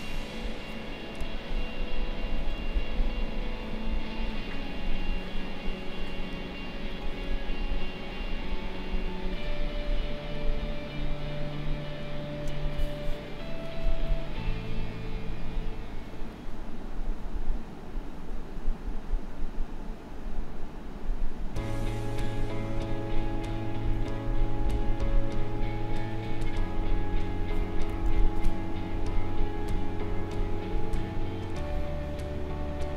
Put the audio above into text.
(no speech)